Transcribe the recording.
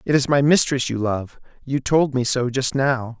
It is my mistress you love. You told me so just now.